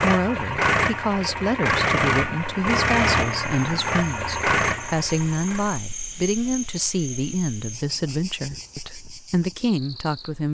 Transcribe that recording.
Moreover, he caused letters to be written to his vassals and his friends, passing none by, bidding them to see the end of this adventure. And the king talked with him